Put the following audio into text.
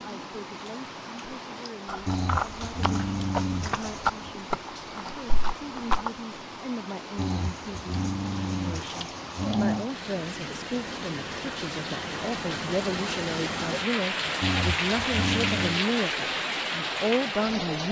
I spoke at length and perseveringly of my religion, of my passion, of the exceeding beauty, and of my own unceasing admiration. My old friends had escaped from the clutches of that awful revolutionary tribunal with nothing short of a miracle, and all bound by